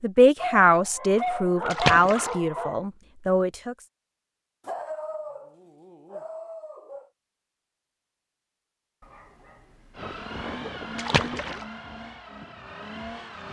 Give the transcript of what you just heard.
The big house did prove a palace beautiful, though it took